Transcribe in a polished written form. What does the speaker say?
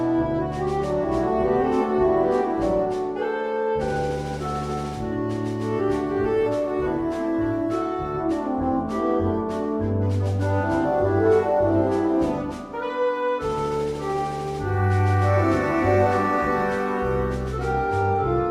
(no speech)